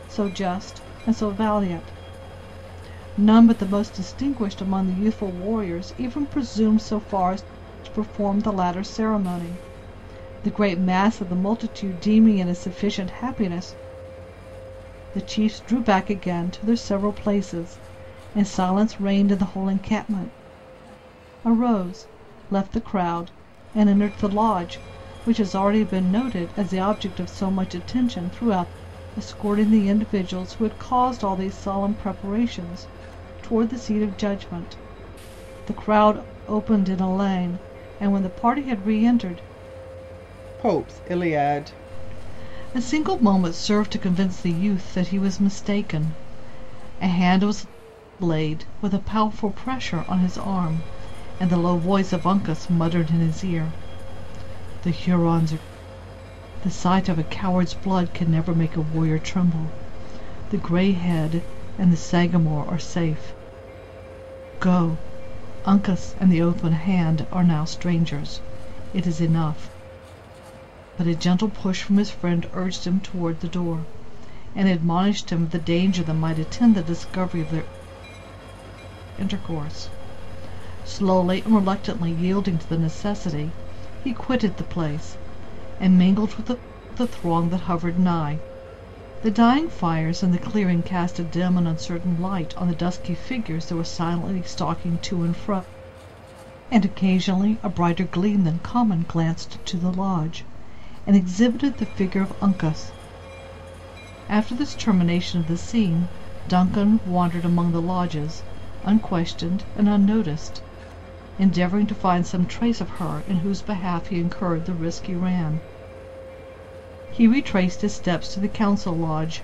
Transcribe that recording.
so just, and so valiant. None but the most distinguished among the youthful warriors even presumed so far as to perform the latter ceremony, the great mass of the multitude deeming it a sufficient happiness. The chiefs drew back again to their several places, and silence reigned in the whole encampment. Arose, left the crowd, and entered the lodge, which has already been noted as the object of so much attention throughout, escorting the individuals who had caused all these solemn preparations toward the seat of judgment. The crowd opened in a lane, and when the party had re-entered, Pope's Iliad. A single moment served to convince the youth that he was mistaken. A hand was laid with a powerful pressure on his arm, and the low voice of Uncas muttered in his ear, "The Hurons are... The sight of a coward's blood can never make a warrior tremble. The Gray Head and the Sagamore are safe. Go. Uncas and the open hand are now strangers. It is enough." But a gentle push from his friend urged him toward the door, and admonished him of the danger that might attend the discovery of their intercourse. Slowly and reluctantly yielding to the necessity, he quitted the place, and mingled with the throng that hovered nigh. The dying fires in the clearing cast a dim and uncertain light on the dusky figures that were silently stalking to and fro, and occasionally a brighter gleam than common glanced to the lodge, and exhibited the figure of Uncas. After this termination of the scene, Duncan wandered among the lodges, unquestioned and unnoticed, endeavoring to find some trace of her in whose behalf he incurred the risk he ran. He retraced his steps to the council lodge,